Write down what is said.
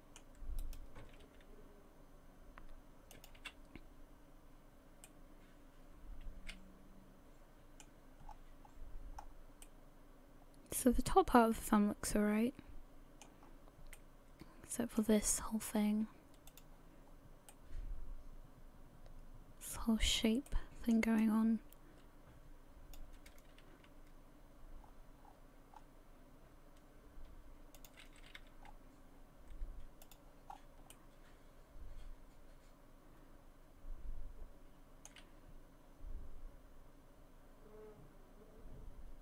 So the top part of the thumb looks alright, except for this whole thing, this whole shape thing going on.